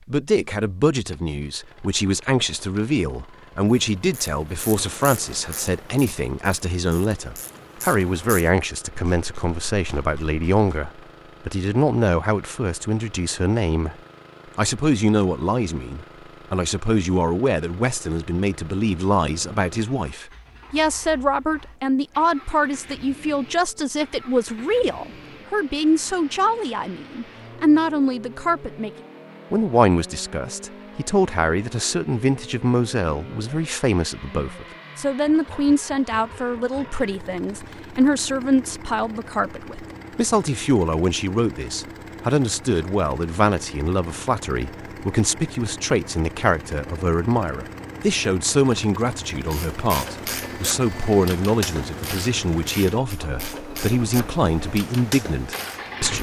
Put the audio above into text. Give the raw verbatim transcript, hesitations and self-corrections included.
But Dick had a budget of news which he was anxious to reveal, and which he did tell before Sir Francis had said anything as to his own letter. Harry was very anxious to commence a conversation about Lady Ongar, but he did not know how at first to introduce her name. "I suppose you know what lies mean, and I suppose you are aware that Weston has been made to believe lies about his wife." "Yes," said Robert, "and the odd part is that you feel just as if it was real. Her being so jolly, I mean, and not only the carpet making." When the wine was discussed, he told Harry that a certain vintage of Moselle was very famous at the Beaufort. So then the Queen sent out for her little pretty things, and her servants piled the carpet with them. Miss Altifiorla, when she wrote this, had understood well that vanity and love of flattery were conspicuous traits in the character of her admirer. This showed so much ingratitude on her part, was so poor an acknowledgement of the position which he had offered her, that he was inclined to be indignant.